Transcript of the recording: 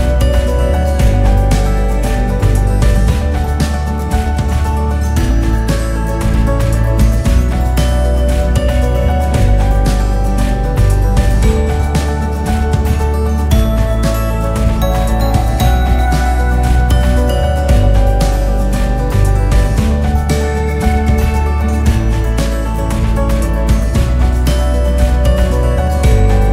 (no speech)